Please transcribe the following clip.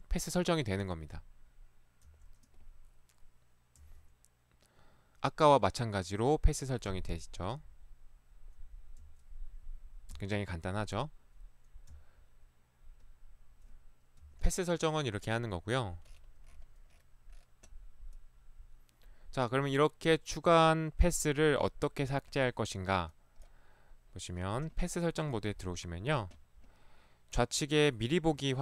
패스 설정이 되는 겁니다. 아까와 마찬가지로 패스 설정이 되죠. 굉장히 간단하죠. 패스 설정은 이렇게 하는 거고요. 자, 그러면 이렇게 추가한 패스를 어떻게 삭제할 것인가 보시면 패스 설정 모드에 들어오시면요, 좌측에 미리 보기